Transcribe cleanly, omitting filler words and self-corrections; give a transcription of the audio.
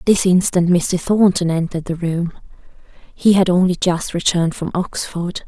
This instant Mr. Thornton entered the room. He had only just returned from Oxford.